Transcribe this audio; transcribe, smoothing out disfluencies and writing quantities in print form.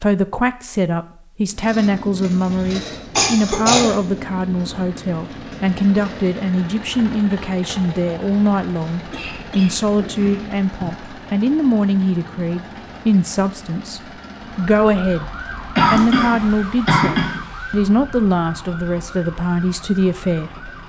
though the quack set up his tabernacles of mummery in a parlour of the Cardinal's Hotel and conducted an Egyptian invocation there all night long in solitude and pomp. And in the morning he decreed, in substance, "Go ahead," and the Cardinal did so. It is not the last of the rest of the parties to the affair.